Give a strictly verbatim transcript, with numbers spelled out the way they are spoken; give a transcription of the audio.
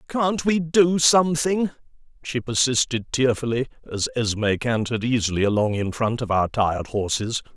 "Can't we do something?" she persisted tearfully, as Esme cantered easily along in front of our tired horses.